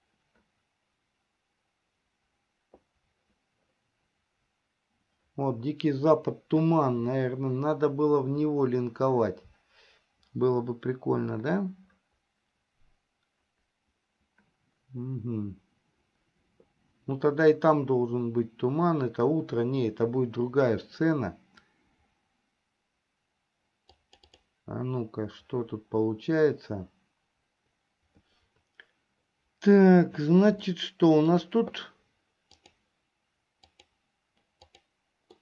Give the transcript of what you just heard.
Вот Дикий Запад Туман, наверное, надо было в него линковать. Было бы прикольно, да? Угу. Ну тогда и там должен быть Туман. Это утро. Не, это будет другая сцена. А ну-ка, что тут получается? Так, значит, что у нас тут?